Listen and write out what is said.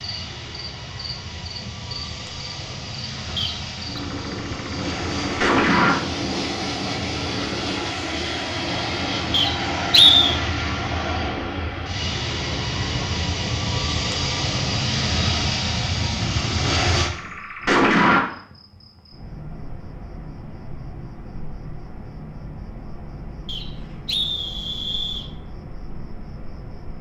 (no speech)